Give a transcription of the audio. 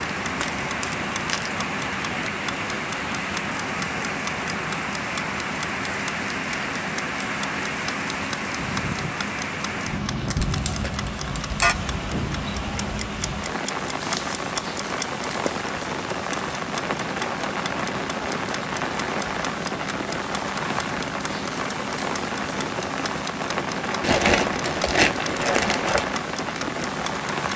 (no speech)